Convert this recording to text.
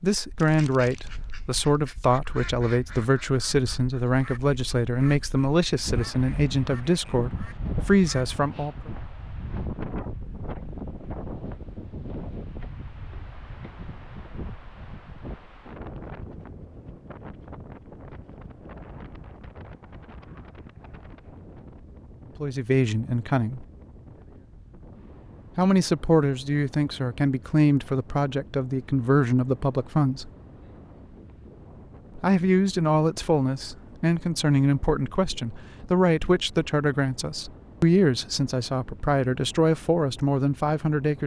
This grand right, the sort of thought which elevates the virtuous citizen to the rank of legislator and makes the malicious citizen an agent of discord, frees us from all employs evasion and cunning. How many supporters do you think, sir, can be claimed for the project of the conversion of the public funds? I have used in all its fullness, and concerning an important question, the right which the Charter grants us. 2 years since I saw a proprietor destroy a forest more than 500 acres